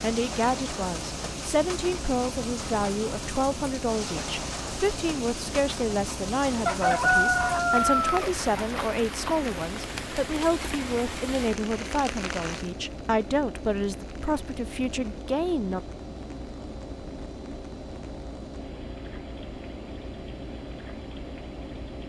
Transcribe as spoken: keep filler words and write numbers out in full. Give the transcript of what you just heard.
and eight gadget files, seventeen pearls of whose value of twelve hundred dollars each, fifteen worth scarcely less than nine hundred dollars apiece, and some twenty-seven or eight smaller ones that we held to be worth in the neighborhood of five hundred dollars each. I don't, but it is the prospect of future gain, not...